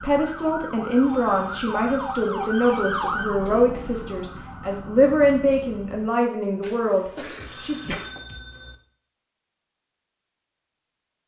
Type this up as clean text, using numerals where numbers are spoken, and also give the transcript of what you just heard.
Pedestaled and in bronze she might have stood with the noblest of her heroic sisters, as liver and bacon enlivening the world.